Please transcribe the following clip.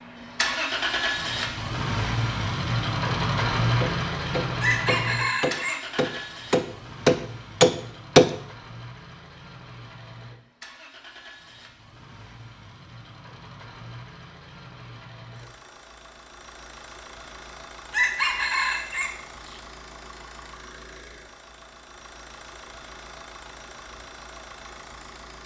(no speech)